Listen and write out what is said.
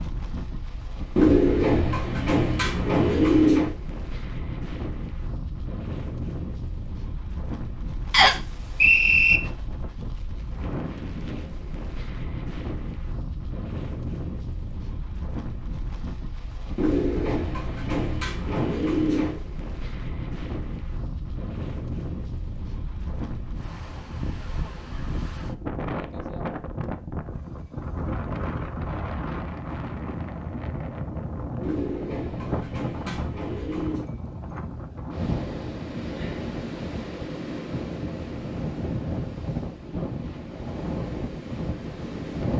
(no speech)